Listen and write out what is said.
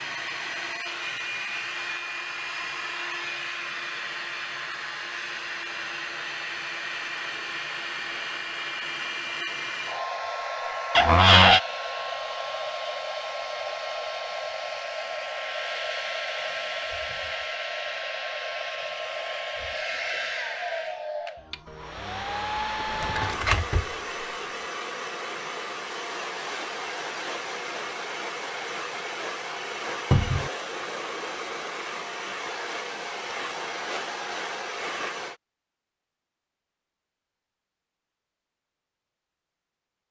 (no speech)